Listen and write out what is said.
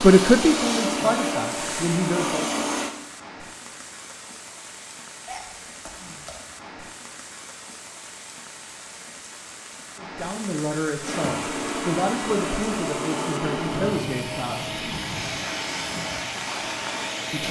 But it could be from in spite of that when he does that. Down the rudder itself. So that is where the painter that was compared to Kelly's made fast.